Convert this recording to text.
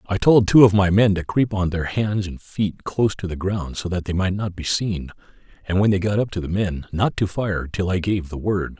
I told 2 of my men to creep on their hands and feet close to the ground so that they might not be seen, and when they got up to the men, not to fire till I gave the word.